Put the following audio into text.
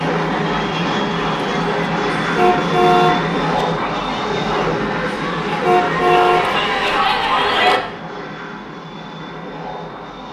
(no speech)